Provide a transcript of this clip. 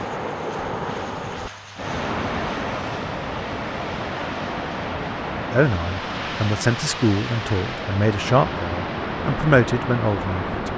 Eleanor, and was sent to school and taught and made a sharp girl and promoted when old enough to